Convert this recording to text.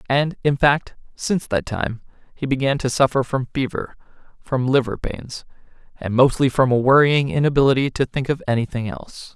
And, in fact, since that time, he began to suffer from fever, from liver pains, and mostly from a worrying inability to think of anything else.